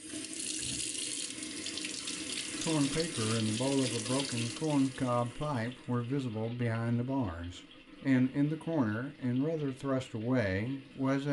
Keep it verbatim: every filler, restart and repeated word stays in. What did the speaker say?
Torn paper and the bowl of a broken corncob pipe were visible behind the bars, and in the corner, and rather thrust away, was